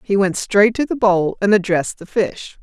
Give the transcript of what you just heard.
He went straight to the bowl and addressed the fish.